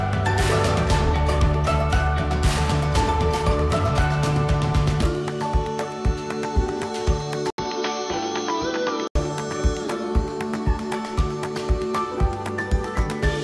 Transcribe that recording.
(no speech)